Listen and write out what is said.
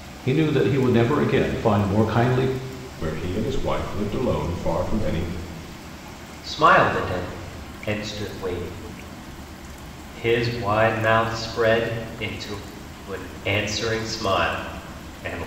He knew that he would never again find more kindly where he and his wife lived alone, far from anything. Smiled at him, and stood waiting. His wide mouth spread into an answering smile, and